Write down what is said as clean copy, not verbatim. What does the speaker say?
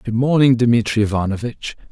Good morning, Dmitry Ivanovich.